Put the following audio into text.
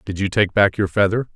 Did you take back your feather?